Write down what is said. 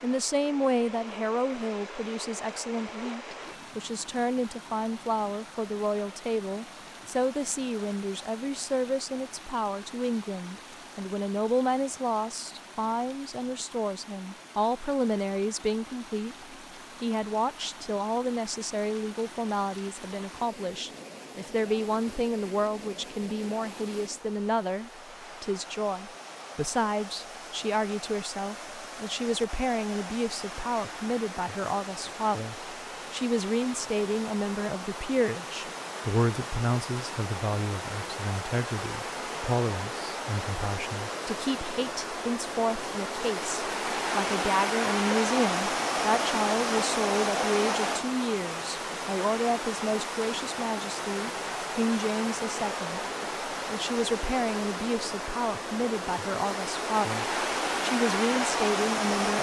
In the same way that Harrow Hill produces excellent wheat, which is turned into fine flour for the royal table, so the sea renders every service in its power to England, and when a nobleman is lost, finds and restores him. All preliminaries being complete, he had watched till all the necessary legal formalities had been accomplished. If there be one thing in the world which can be more hideous than another, 'tis joy. Besides, she argued to herself, that she was repairing an abuse of power committed by her august father. She was reinstating a member of the peerage. The words it pronounces have the value of acts of integrity, tolerance, and compassion. To keep hate henceforth in a case, like a dagger in a museum, that child was sold at the age of 2 years, by order of His Most Gracious Majesty, King James II, and she was repairing an abuse of power committed by her august father. She was reinstating a member